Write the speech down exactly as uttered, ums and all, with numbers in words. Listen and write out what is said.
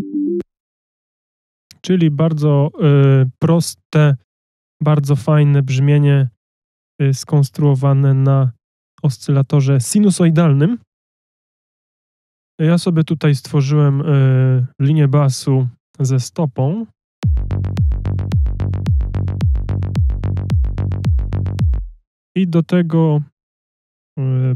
Czyli bardzo y, proste, bardzo fajne brzmienie y, skonstruowane na oscylatorze sinusoidalnym. Ja sobie tutaj stworzyłem y, linię basu ze stopą. I do tego y,